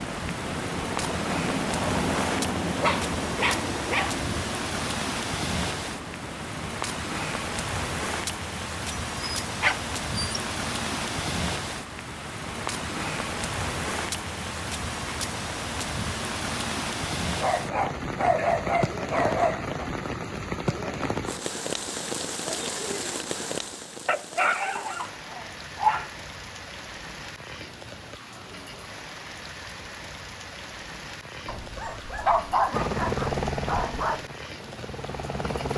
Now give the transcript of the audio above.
(no speech)